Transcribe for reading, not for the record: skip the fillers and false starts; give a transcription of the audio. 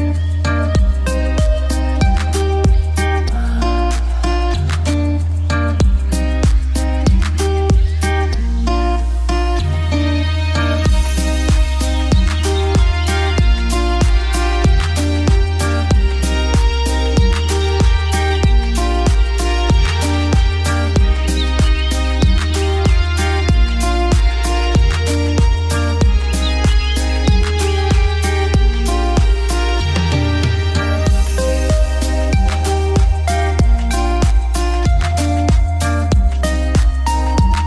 (no speech)